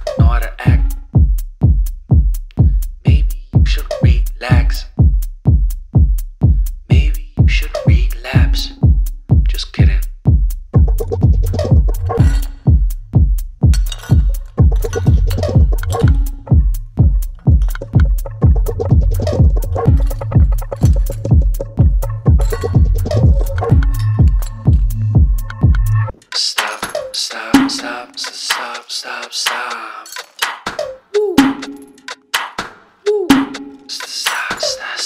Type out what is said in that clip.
know how to act. Maybe you should relax. Maybe you should relapse. Just kidding. Stop. Woo. Woo. Stop.